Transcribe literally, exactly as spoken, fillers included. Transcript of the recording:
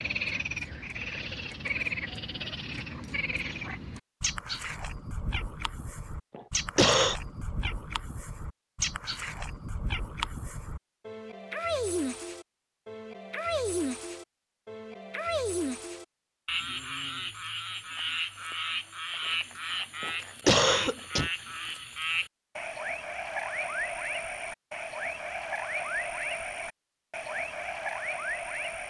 (no speech)